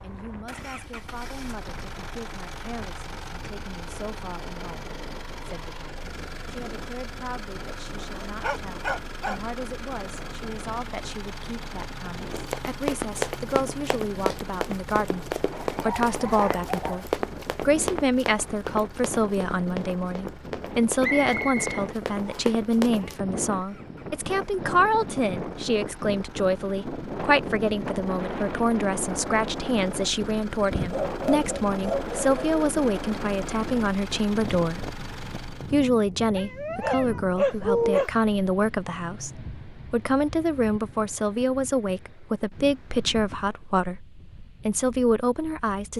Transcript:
And you must ask your father and mother to forgive my carelessness in taking me so far in life, said the captain. She had declared proudly that she should not tell, and hard as it was, she resolved that she would keep that promise. At recess, the girls usually walked about in the garden, or tossed a ball back and forth. Grace and Mammy Esther called for Sylvia on Monday morning, and Sylvia at once told her friend that she had been named from the song. "It's Captain Carlton!" she exclaimed joyfully, quite forgetting for the moment her torn dress and scratched hands as she ran toward him. Next morning, Sylvia was awakened by a tapping on her chamber door. Usually Jenny, the color girl who helped Aunt Connie in the work of the house, would come into the room before Sylvia was awake with a big pitcher of hot water, and Sylvia would open her eyes to